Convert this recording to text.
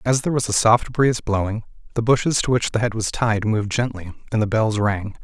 As there was a soft breeze blowing, the bushes to which the head was tied moved gently, and the bells rang.